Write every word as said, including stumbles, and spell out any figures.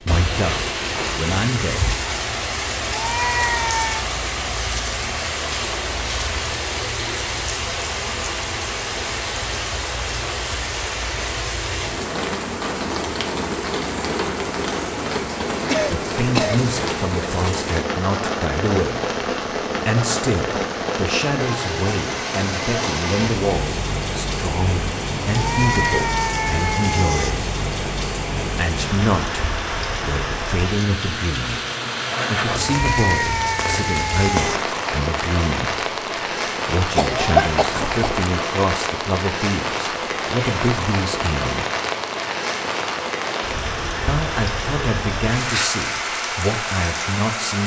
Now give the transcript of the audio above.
myself when I'm dead. Faint music from the past had not died away, and still the shadows wave and beckon on the wall, strong and beautiful and enduring, and not like the fading of a dream. I could see a boy sitting idle in the gloom, watching the shadows drifting across the clover fields where the big bees came. Now I thought I began to see what I had not seen